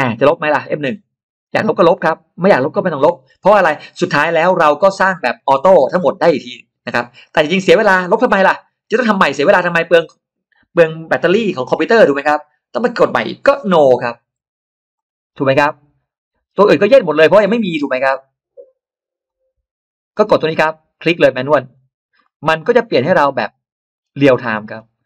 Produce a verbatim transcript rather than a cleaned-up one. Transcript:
อ่าจะลบไหมล่ะ เอฟ หนึ่ง อยากลบก็ลบครับไม่อยากลบก็ไม่ต้องลบเพราะอะไรสุดท้ายแล้วเราก็สร้างแบบออโต้ทั้งหมดได้อีกทีนะครับแต่จริงเสียเวลาลบทำไมล่ะจะต้องทำใหม่เสียเวลาทำไมเปลืองเปลืองแบตเตอรี่ของคอมพิวเตอร์ถูกไหมครับต้องไปกดใหม่ก็ no ครับถูกไหมครับตัวอื่นก็เย็นหมดเลยเพราะยังไม่มีถูกไหมครับก็กดตัวนี้ครับคลิกเลยแมนนวลมันก็จะเปลี่ยนให้เราแบบเรียลไทม์ครับ